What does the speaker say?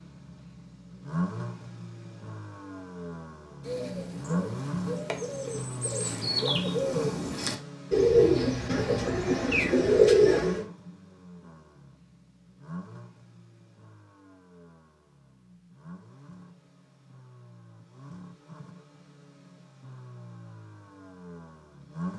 (no speech)